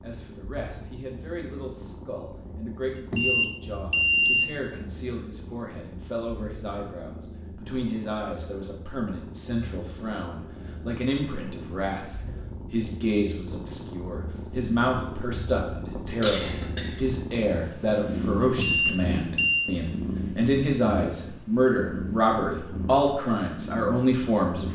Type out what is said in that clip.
As for the rest, he had very little skull and a great deal of jaw. His hair concealed his forehead and fell over his eyebrows. Between his eyes there was a permanent central frown, like an imprint of wrath. His gaze was obscure, his mouth pursed up and terrible, his air that of ferocious command. And in his eyes, murder, robbery, all crimes are only forms of